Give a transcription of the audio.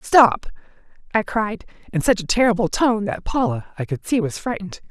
"Stop!" I cried, in such a terrible tone that Paula, I could see, was frightened.